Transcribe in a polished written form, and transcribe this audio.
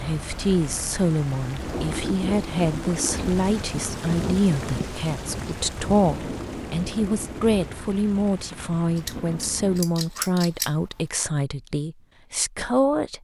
have teased Solomon if he had had the slightest idea that cats could talk, and he was dreadfully mortified when Solomon cried out excitedly, "Scored!